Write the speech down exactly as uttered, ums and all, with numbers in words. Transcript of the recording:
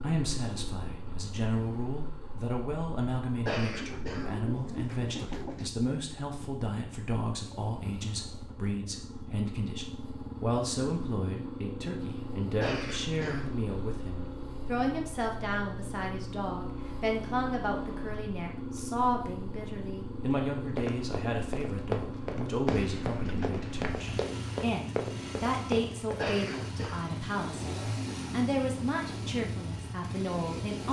I am satisfied, as a general rule, that a well-amalgamated mixture of animal and vegetable is the most healthful diet for dogs of all ages, breeds, and conditions. While so employed, a turkey endeavored to share the meal with him. Throwing himself down beside his dog, Ben clung about the curly neck, sobbing bitterly. In my younger days, I had a favorite dog, which always accompanied me to church. And that date so fatal to Ida Palliser, and there was much cheerfulness at the knoll in